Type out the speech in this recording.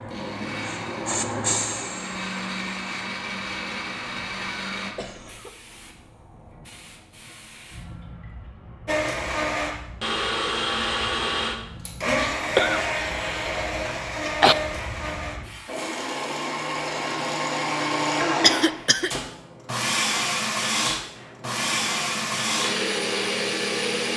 (no speech)